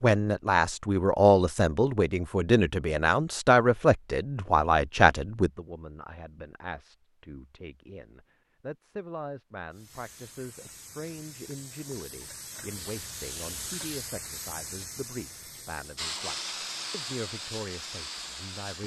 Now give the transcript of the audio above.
When at last we were all assembled waiting for dinner to be announced, I reflected, while I chatted with the woman I had been asked to take in, that civilized man practices a strange ingenuity in wasting on tedious exercises the brief span of his life. Dear Victoria Station, I